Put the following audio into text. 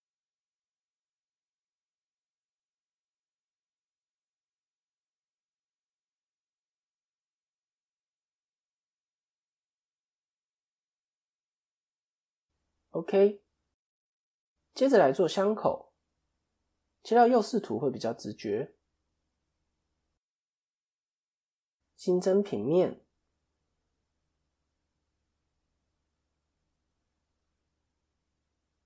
OK， 接着来做香口，切到右视图会比较直觉。新增平面，